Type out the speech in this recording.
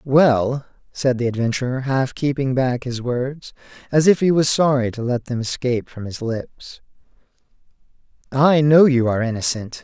"Well," said the adventurer, half keeping back his words, as if he was sorry to let them escape from his lips, "I know you are innocent,